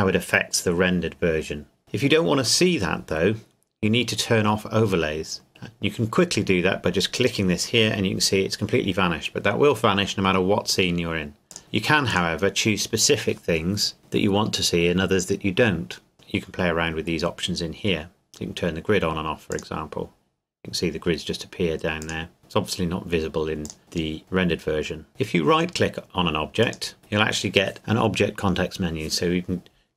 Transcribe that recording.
how it affects the rendered version. If you don't want to see that though, you need to turn off overlays. You can quickly do that by just clicking this here, and you can see it's completely vanished, but that will vanish no matter what scene you're in. You can, however, choose specific things that you want to see and others that you don't. You can play around with these options in here. You can turn the grid on and off, for example. You can see the grids just appear down there. It's obviously not visible in the rendered version. If you right click on an object, you'll actually get an object context menu, so you can